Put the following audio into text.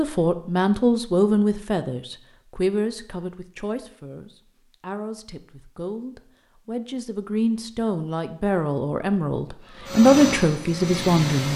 The fort, mantles woven with feathers, quivers covered with choice furs, arrows tipped with gold, wedges of a green stone like beryl or emerald, and other trophies of his wanderings.